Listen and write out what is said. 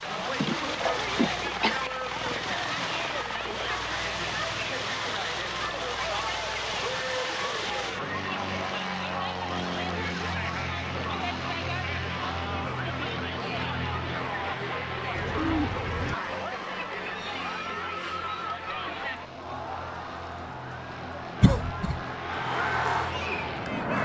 (no speech)